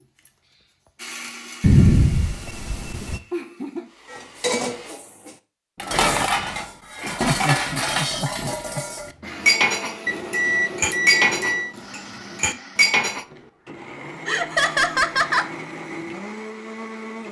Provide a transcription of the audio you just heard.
(no speech)